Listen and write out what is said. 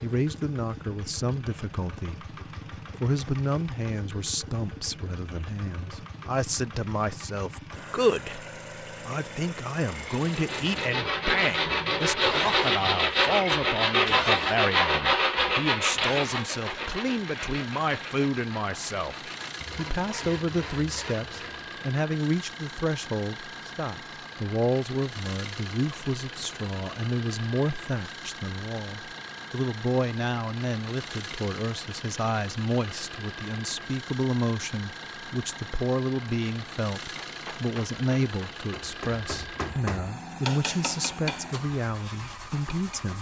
He raised the knocker with some difficulty, for his benumbed hands were stumps rather than hands. I said to myself, good, I think I am going to eat, and bang! This crocodile falls upon me at the very moment. He installs himself clean between my food and myself. He passed over the 3 steps, and having reached the threshold, stopped. The walls were of mud, the roof was of straw, and there was more thatch than wall. The little boy now and then lifted toward Ursus his eyes moist with the unspeakable emotion which the poor little being felt, but was unable to express. Now, in which he suspects a reality, impedes him.